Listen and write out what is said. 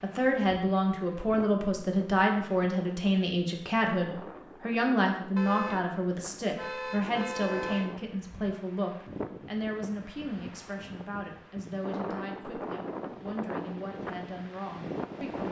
A third head belonged to a poor little puss that had died before it had attained the age of cathood. Her young life had been knocked out of her with a stick; her head still retained the kitten's playful look, and there was an appealing expression about it, as though it had died quickly, wondering in what it had done wrong, frequently